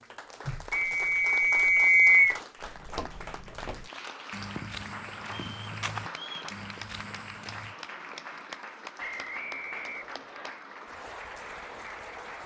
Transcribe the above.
(no speech)